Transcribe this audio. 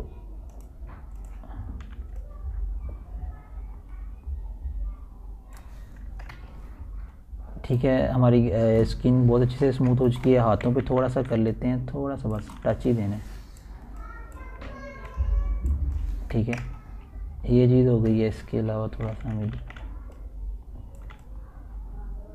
ठीक है, हमारी स्किन बहुत अच्छे से स्मूथ हो चुकी है। हाथों पे थोड़ा सा कर लेते हैं, थोड़ा सा बस टच ही देना है। ठीक है, ये चीज़ हो गई है। इसके अलावा थोड़ा सा हमें